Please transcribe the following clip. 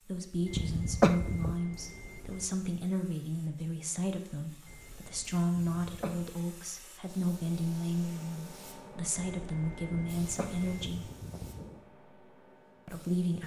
Those beaches and smooth limes, there was something enervating in the very sight of them, but the strong, knotted old oaks had no bending languor in them. The sight of them would give a man some energy, of leaving